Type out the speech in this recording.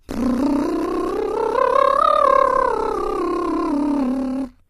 (no speech)